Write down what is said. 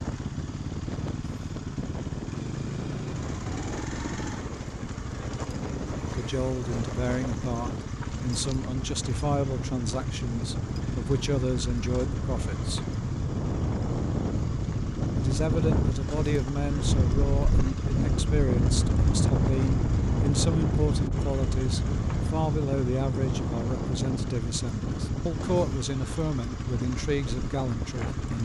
Cajoled into bearing a part in some unjustifiable transactions of which others enjoyed the profits. It is evident that a body of men so raw and inexperienced must have been, in some important qualities, far below the average of our representative assemblies. The whole court was in a ferment with intrigues of gallantry and